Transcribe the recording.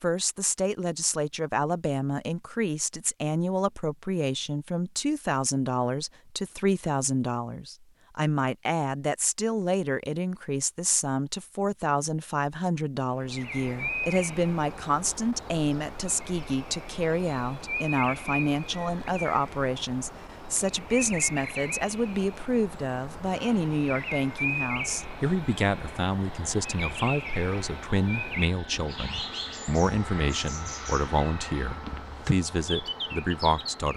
First, the state legislature of Alabama increased its annual appropriation from $2,000 to $3,000. I might add that still later it increased this sum to $4,500 a year. It has been my constant aim at Tuskegee to carry out, in our financial and other operations, such business methods as would be approved of by any New York banking house. Here he begat a family consisting of 5 pairs of twin male children. For more information or to volunteer, please visit LibriVox.org.